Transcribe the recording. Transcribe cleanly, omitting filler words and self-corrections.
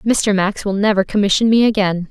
Mr. Max will never commission me again.